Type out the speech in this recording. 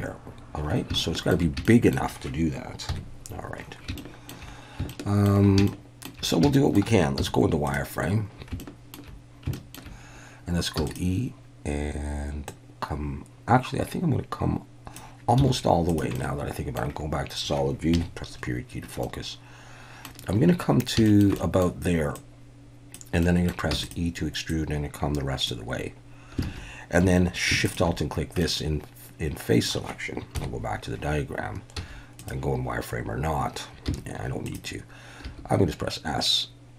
there. All right, so it's got to be big enough to do that. All right. So we'll do what we can. Let's go into wireframe. And let's go E and come. Actually, I think I'm going to come almost all the way now that I think about it. I'm going back to solid view, press the period key to focus. I'm going to come to about there. And then I'm going to press E to extrude and I'm going to come the rest of the way. And then Shift Alt and click this in face selection. I'll go back to the diagram. I can go in wireframe or not. Yeah, I don't need to. I'm going to press S